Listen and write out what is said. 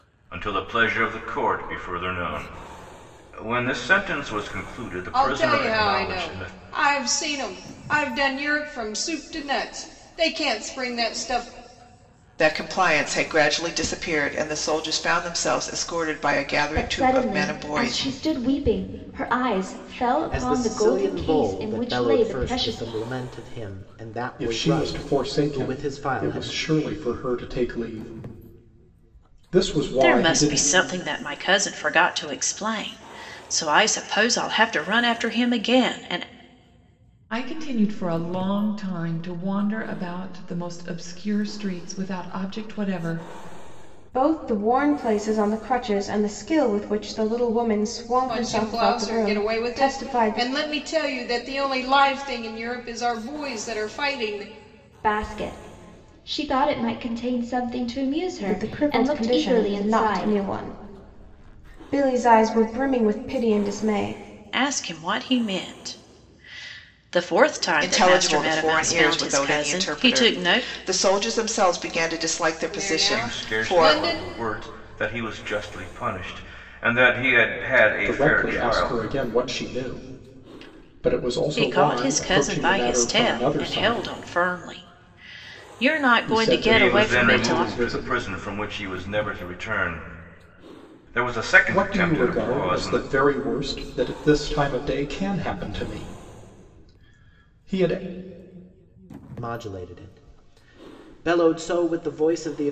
until the pleasure of the court be further known. When this sentence was concluded, the prisoner acknowledged... I've seen them. I've done Europe from soup to nuts. They can't spring that stuff. That compliance had gradually disappeared, and the soldiers found themselves escorted by a gathering troop of men and boys. As she stood weeping, her eyes fell upon the golden case in which lay the precious... the lamented hymn, and that if she was to forsake him, with his it was surely for her to take leave. This was why there must be something that my cousin forgot to explain, so I suppose I'll have to run after him again, and... I continued for a long time to wander about the most obscure streets without object whatever. Both the worn places on the crutches and the skill with which the little woman swung herself about the room testified. And let me tell you that the only live thing in Europe is our boys that are fighting. Basket. She thought it might contain something to amuse her, and looked eagerly inside. Not a new one. Billy's eyes were brimming with pity and dismay. Ask him what he meant. The fourth time that Master Medemouse found his cousin, he took note. The soldiers themselves began to dislike their position. Scarcely words that he was justly punished, and that he had had a fair trial. Asked her again what she knew, but it was also he caught his cousin by his tail and held on firmly. You're not going to get away from me till to the prison from which he was never to return. There was a second attempt at a pause. The very worst that at this time of day can happen to me. He had modulated it, bellowed so with the voice of the